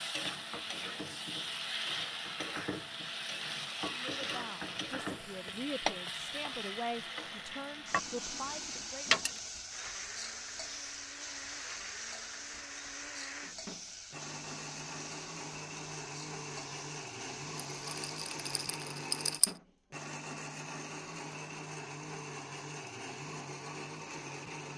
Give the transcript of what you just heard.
Disappeared, reappeared, scampered away, returned, replied to the fragrance.